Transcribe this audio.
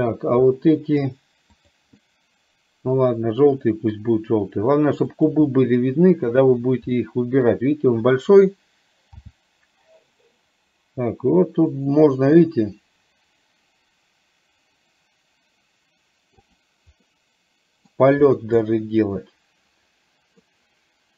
Так, а вот эти... Ну ладно, желтые пусть будут желтые. Главное, чтобы кубы были видны, когда вы будете их выбирать. Видите, он большой. Так, вот тут можно, видите... полет даже делать.